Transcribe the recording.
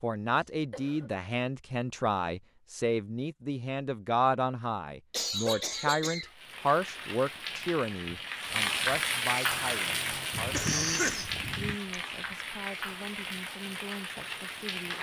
For not a deed the hand can try, save 'neath the hand of God on high, nor tyrant harsh work tyranny, unpressed by tyrant. Genius of his pride prevented him from enjoying such festivity